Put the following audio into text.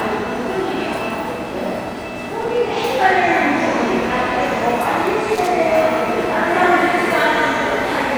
(no speech)